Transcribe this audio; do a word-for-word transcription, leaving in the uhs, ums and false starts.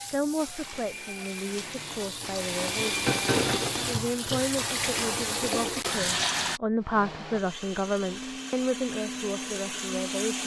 Film was reflecting the leadership forced by the revolution and the employment of significant officers on the part of the Russian government. Then was an echo of the Russian Revolution.